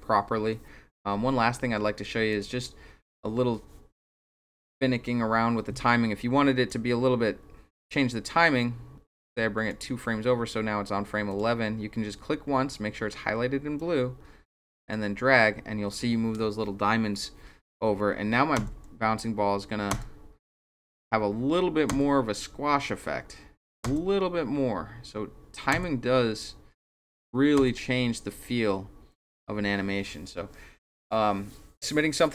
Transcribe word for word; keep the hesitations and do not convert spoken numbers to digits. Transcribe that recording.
properly. Um, one last thing I'd like to show you is just a little finicking around with the timing. If you wanted it to be a little bit, change the timing, say I bring it two frames over, so now it's on frame eleven, you can just click once, make sure it's highlighted in blue, and then drag, and you'll see you move those little diamonds over, and now my bouncing ball is gonna have a little bit more of a squash effect, a little bit more. So timing does really change the feel of an animation. So um, submitting something